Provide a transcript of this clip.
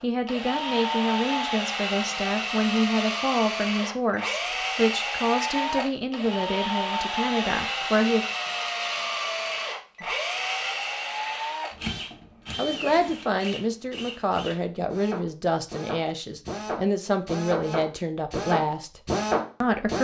He had begun making arrangements for this death when he had a fall from his horse, which caused him to be invalided home to Canada, where he... I was glad to find that Mr. Micawber had got rid of his dust and ashes, and that something really had turned up at last.